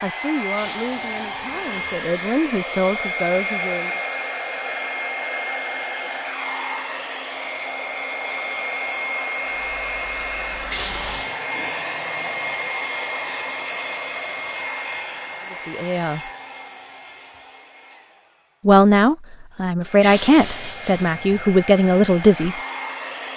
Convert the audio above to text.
"I see you aren't losing any time," said Edwin, who felt as though he were of the air. "Well now, I'm afraid I can't," said Matthew, who was getting a little dizzy.